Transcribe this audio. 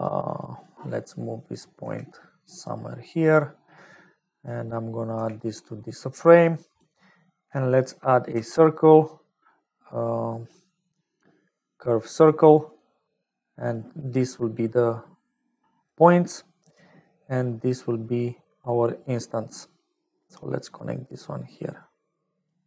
let's move this point somewhere here, and I'm gonna add this to this frame, and let's add a circle, curve circle, and this will be the points, and this will be our instance. So let's connect this one here.